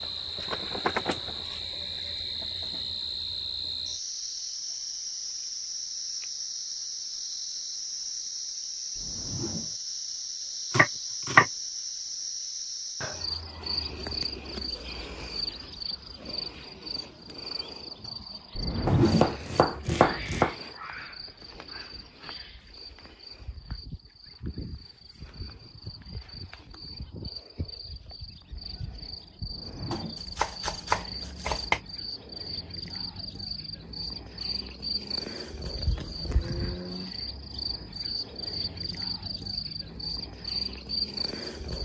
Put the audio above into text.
(no speech)